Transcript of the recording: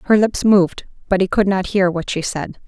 Her lips moved, but he could not hear what she said.